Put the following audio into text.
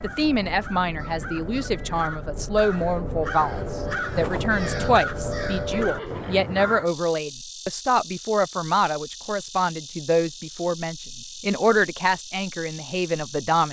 The theme in F minor has the elusive charm of a slow, mournful valse that returns twice, bejeweled, yet never overlaid. A stop before a fermata which corresponded to those before mentioned, in order to cast anchor in the haven of the dominant.